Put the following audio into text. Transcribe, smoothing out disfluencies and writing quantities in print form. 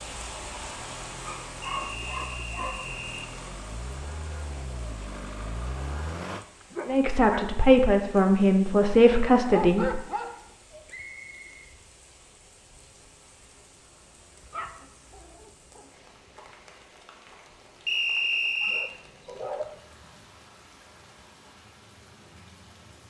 They accepted papers from him for safe custody.